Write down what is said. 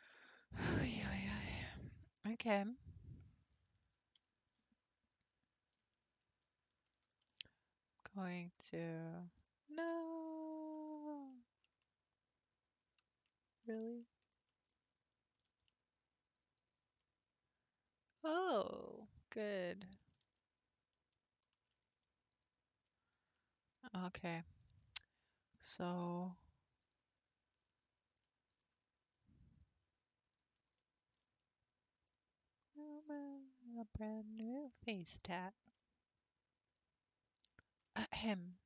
Okay. Going to... No! Really? Oh, good. Okay. So... A brand new face tat. Ahem.